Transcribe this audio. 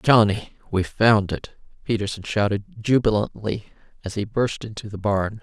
"Johnny, we found it," Peterson shouted jubilantly as he burst into the barn.